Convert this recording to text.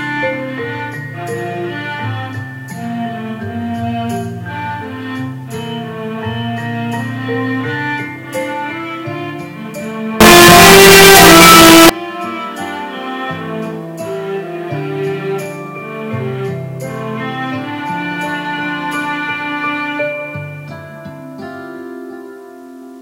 (no speech)